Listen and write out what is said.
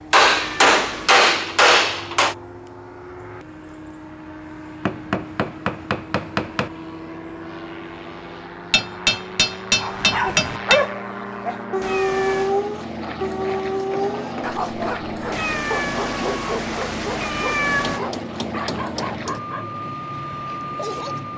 (no speech)